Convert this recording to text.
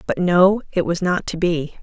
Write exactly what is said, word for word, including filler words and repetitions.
But no, it was not to be.